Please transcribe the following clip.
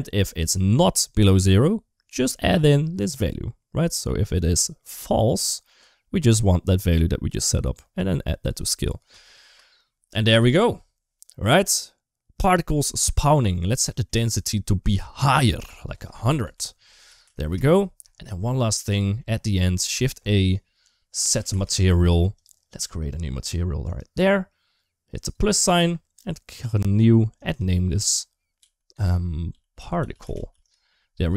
if it's not below 0, just add in this value, right? So if it is false, we just want that value that we just set up and then add that to skill. And there we go, right? Particles spawning. Let's set the density to be higher, like 100. There we go. And then one last thing at the end, Shift A, set material. Let's create a new material right there. Hit the plus sign and new and name this particle.